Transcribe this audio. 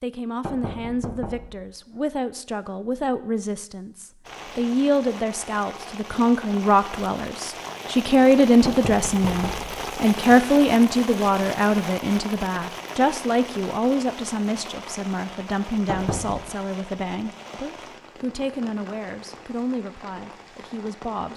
They came off in the hands of the victors, without struggle, without resistance. They yielded their scalps to the conquering rock dwellers. She carried it into the dressing room and carefully emptied the water out of it into the bath. "Just like you, always up to some mischief," said Martha, dumping down the salt cellar with a bang. Bert, who, taken unawares, could only reply that he was Bob,